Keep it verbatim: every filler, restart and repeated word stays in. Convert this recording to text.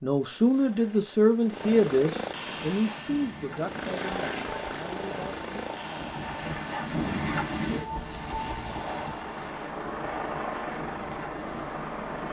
No sooner did the servant hear this than he seized the duck by the neck.